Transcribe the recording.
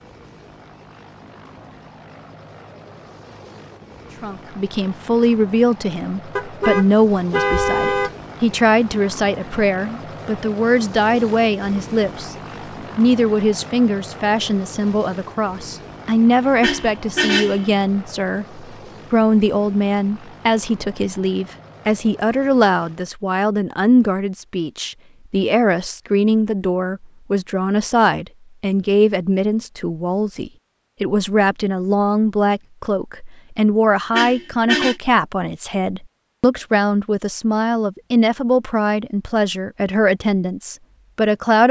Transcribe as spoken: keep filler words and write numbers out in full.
The trunk became fully revealed to him, but no one was beside it. He tried to recite a prayer, but the words died away on his lips. Neither would his fingers fashion the symbol of a cross. "I never expect to see you again, sir," groaned the old man as he took his leave. As he uttered aloud this wild and unguarded speech, the arras screening the door was drawn aside and gave admittance to Wolsey. It was wrapped in a long black cloak and wore a high conical cap on its head. Looked round with a smile of ineffable pride and pleasure at her attendants, but a cloud